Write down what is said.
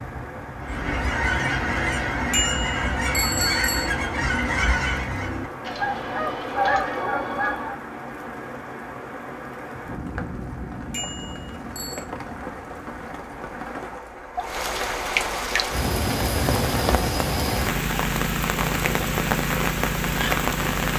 (no speech)